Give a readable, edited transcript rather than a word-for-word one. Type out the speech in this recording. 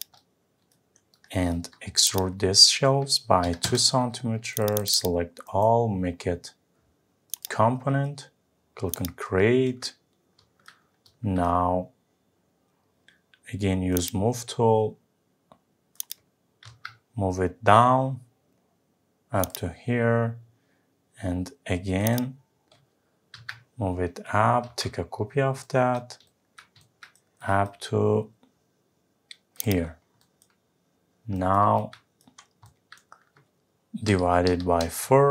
and extrude these shelves by 2 cm. Select all, make it component, click on create. Now again use move tool, move it down up to here, and again move it up, take a copy of that up to here. Now divide it by 4.